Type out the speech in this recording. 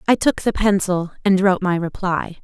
I took the pencil and wrote my reply.